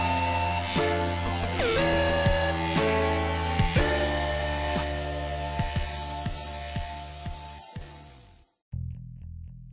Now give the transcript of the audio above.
(no speech)